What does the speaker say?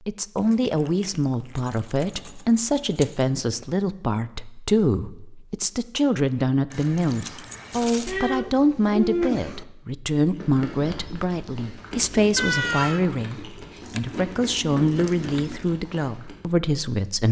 It's only a wee small part of it, and such a defenseless little part, too. It's the children down at the mills. Oh, but I don't mind a bit, returned Margaret brightly. His face was a fiery red, and the freckles shone luridly through the glow, covered his wits and